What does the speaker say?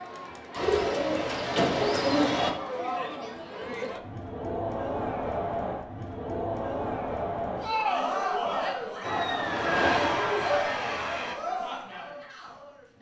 (no speech)